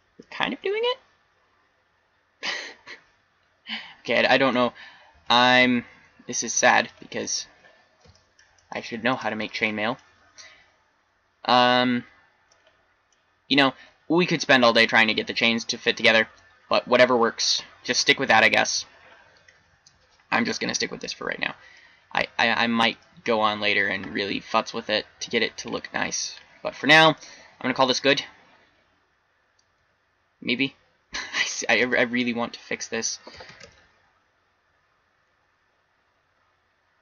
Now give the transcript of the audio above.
We're kind of doing it? Okay, I don't know. This is sad because I should know how to make chainmail. You know, we could spend all day trying to get the chains to fit together, but whatever works. Just stick with that, I guess. I'm just gonna stick with this for right now. I might go on later and really futz with it to get it to look nice. But for now, I'm gonna call this good. Maybe. I really want to fix this.